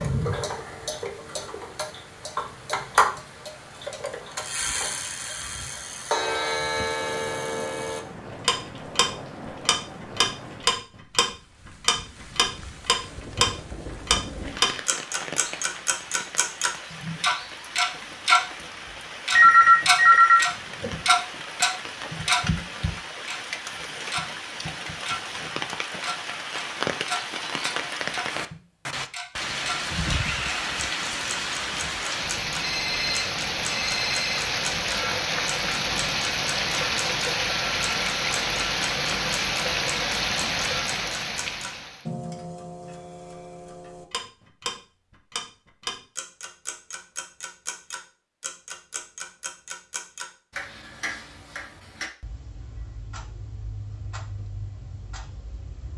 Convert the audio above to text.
(no speech)